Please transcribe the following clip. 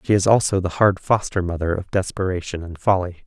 She is also the hard foster mother of desperation and folly.